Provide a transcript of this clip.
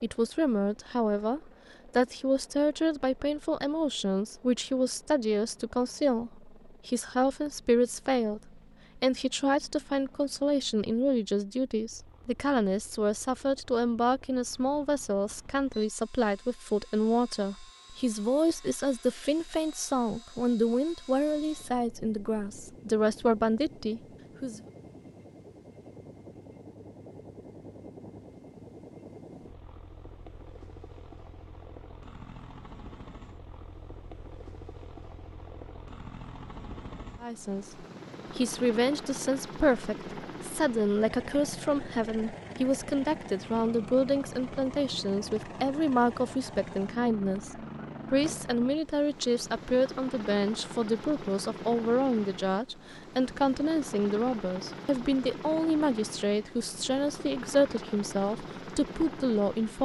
It was rumored, however, that he was tortured by painful emotions which he was studious to conceal. His health and spirits failed, and he tried to find consolation in religious duties. The colonists were suffered to embark in a small vessel scantily supplied with food and water. His voice is as the thin faint song when the wind wearily sighs in the grass. The rest were banditti, whose license. His revenge descends perfect, sudden like a curse from heaven. He was conducted round the buildings and plantations with every mark of respect and kindness. Priests and military chiefs appeared on the bench for the purpose of overawing the judge and countenancing the robbers. He have been the only magistrate who strenuously exerted himself to put the law in force.